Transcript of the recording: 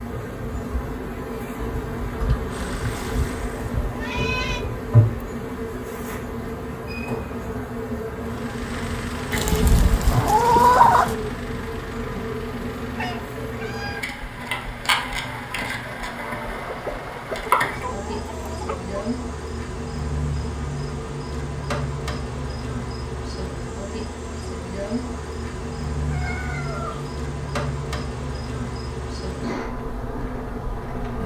(no speech)